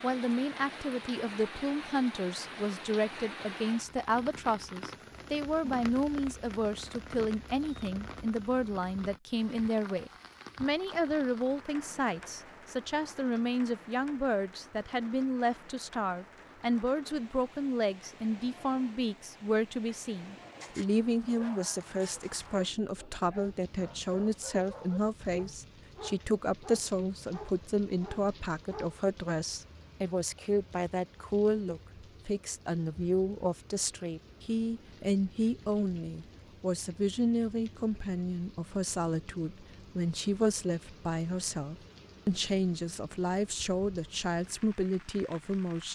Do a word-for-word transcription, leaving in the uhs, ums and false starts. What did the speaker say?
While the main activity of the plume hunters was directed against the albatrosses, they were by no means averse to killing anything in the bird line that came in their way. Many other revolting sights, such as the remains of young birds that had been left to starve, and birds with broken legs and deformed beaks, were to be seen. Leaving him with the first expression of trouble that had shown itself in her face, she took up the souls and put them into a pocket of her dress. It was killed by that cruel look fixed on the view of the street. He, and he only, was the visionary companion of her solitude when she was left by herself. And changes of life show the child's mobility of emotion.